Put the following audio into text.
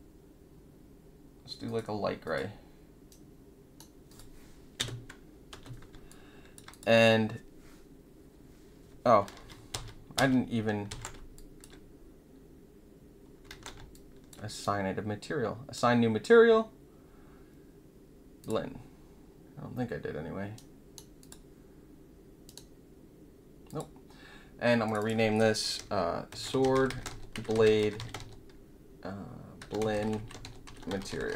Let's do like a light gray. And, oh, I didn't even assign it a material. Assign new material, blend. I don't think I did anyway. Nope. And I'm going to rename this sword blade blend material.